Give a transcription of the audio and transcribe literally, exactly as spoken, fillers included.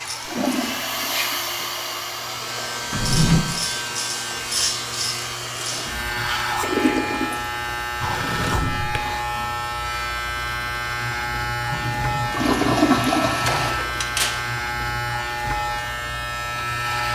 (no speech)